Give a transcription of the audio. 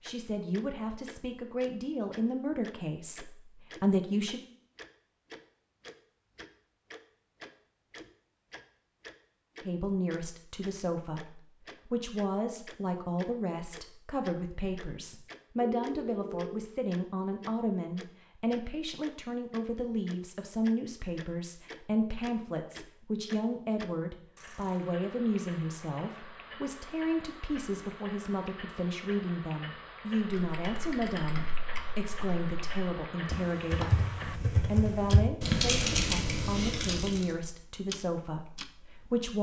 She said you would have to speak a great deal in the murder case, and that you should table nearest to the sofa, which was, like all the rest, covered with papers. Madame de Villefort was sitting on an ottoman and impatiently turning over the leaves of some newspapers and pamphlets which young Edward, by way of amusing himself, was tearing to pieces before his mother could finish reading them. "You do not answer, madame," exclaimed the terrible interrogator, and the valet placed the cup on the table nearest to the sofa, which